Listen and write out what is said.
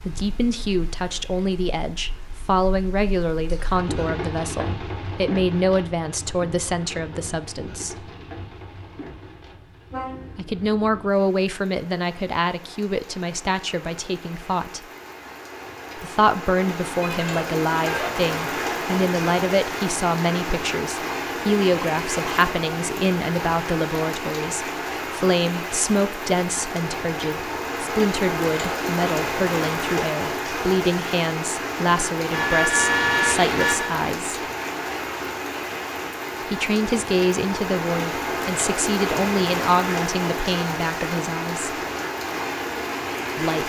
The deepened hue touched only the edge, following regularly the contour of the vessel. It made no advance toward the center of the substance. I could no more grow away from it than I could add a cubit to my stature by taking thought. The thought burned before him like a live thing, and in the light of it he saw many pictures, heliographs of happenings in and about the laboratories. Flame, smoke dense and turgid, splintered wood, metal hurtling through air, bleeding hands, lacerated breasts, sightless eyes. He trained his gaze into the void, and succeeded only in augmenting the pain back of his eyes. Light,